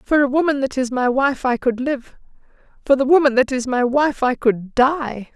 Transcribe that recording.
For a woman that is my wife I could live. For the woman that is my wife I could die.